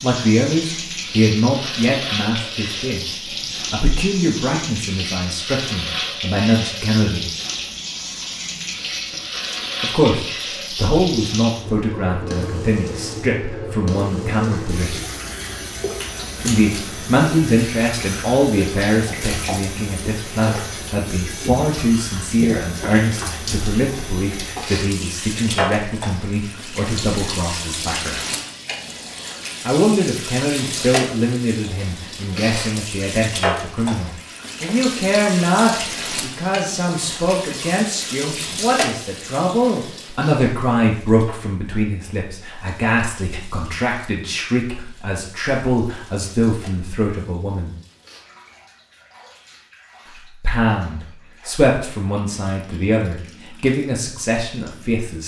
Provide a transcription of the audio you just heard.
Like the others, he had not yet mastered his fear. A peculiar brightness in his eyes struck me, and I nudged Kennedy. Of course, the hole was not photographed in a continuous strip from one camera position. Indeed, Manton's interest in all the affairs of picture making at this planet had been far too sincere and earnest to permit the belief that he was seeking to wreck the company or to double-cross his backers. I wondered if Kennedy still eliminated him in guessing at the identity of the criminal. If you care not, because some spoke against you, what is the trouble? Another cry broke from between his lips, a ghastly, contracted shriek, as treble as though from the throat of a woman. Pan swept from one side to the other, giving a succession of faces